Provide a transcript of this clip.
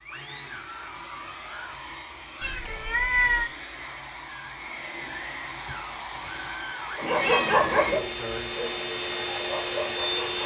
Sorry.